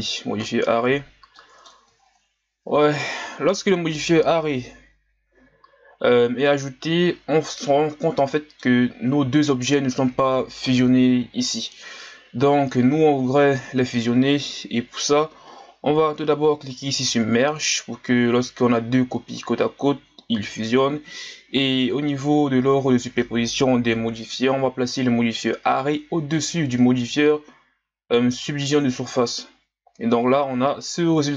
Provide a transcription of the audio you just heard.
modifier arrêt. Ouais, lorsque le modifier arrêt est ajouté, on se rend compte en fait que nos deux objets ne sont pas fusionnés ici. Donc nous on voudrait les fusionner, et pour ça on va tout d'abord cliquer ici sur merge pour que lorsqu'on a deux copies côte à côte, ils fusionnent. Et au niveau de l'ordre de superposition des modifiers, on va placer le modifier arrêt au-dessus du modifier subdivision de surface. Et donc là on a ce résultat.